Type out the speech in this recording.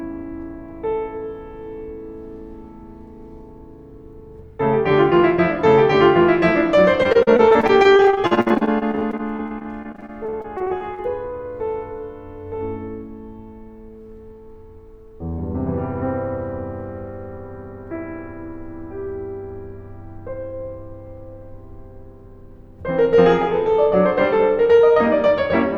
(no speech)